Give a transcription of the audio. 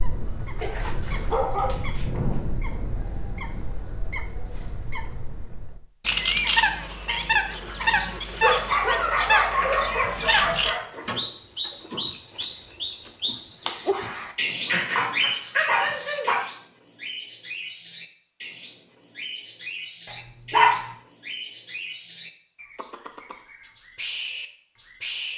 (no speech)